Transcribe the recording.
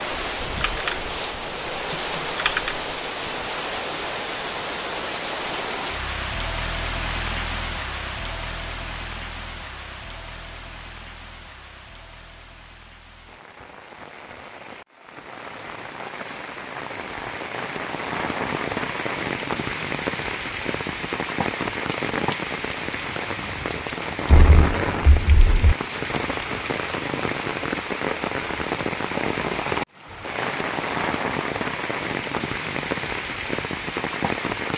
(no speech)